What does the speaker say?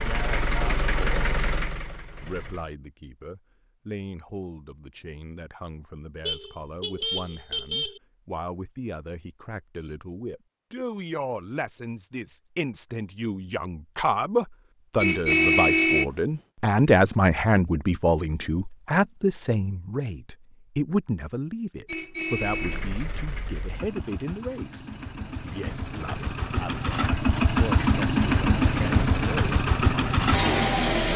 "Yes, of course," replied the keeper, laying hold of the chain that hung from the bear's collar with one hand, while with the other he cracked a little whip. "Do your lessons this instant, you young cub!" thundered the Vice Warden. And as my hand would be falling to, at the same rate, it would never leave it, for that would be to get ahead of it in the race. Yes, love.